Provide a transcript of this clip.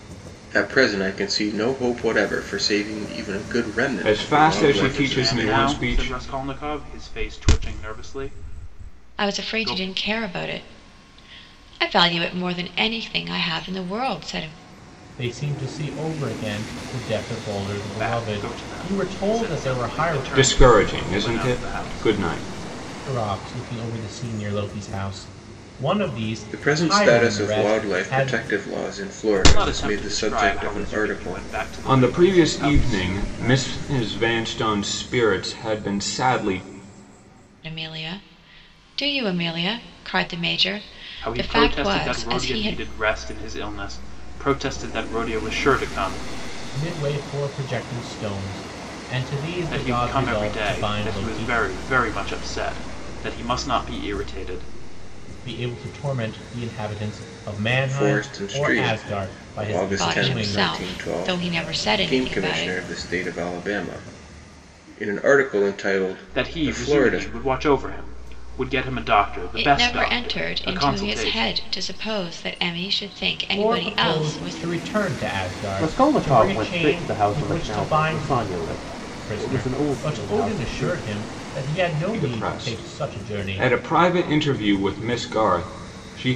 At present, I can see no hope whatever for saving even a good remnant. As fast as she teaches me one speech. Said Raskolnikov, his face twitching nervously. I was afraid you didn't care about it. I value it more than anything I have in the world, said him. They seemed to see over again the death of Boulder the Beloved. You were told that there were hieroglyphs. Discouraging, isn't it? Good night. Rocks looking over the scene near Loki's house. One of these, the present status of wildlife protective laws in Florida was made the subject of an article. On the previous evening, Mrs. Vanstone's spirits had been sadly... Amelia? Do you, Amelia? Cried the Major. How he protested that Rhodia needed rest in his illness. Protested that Rhodia was sure to come. Midway 4 projecting stones, and to these that he would come every day, that he was very, very much upset, that he must not be irritated. Be able to torment the inhabitants of Mannheim or Asgard by his August 10, 1912, though he never said anything about it. Commissioner of the state of Alabama, in an article entitled that he, Florida, would watch over him, would get him a doctor, the best doctor. It never entered into his head to suppose that Emmy should think anybody else was to return to Asgard. Raskolnikov went straight to the house of which now Sonya lived. But Odin assured him that he had no need to take such a journey. At a private interview with Miss Garth,